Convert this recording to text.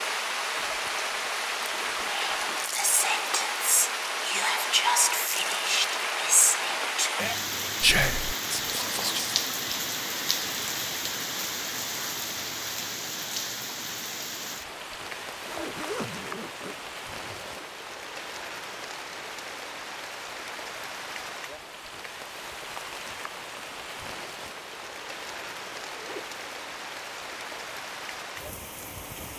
The sentence you have just finished listening to.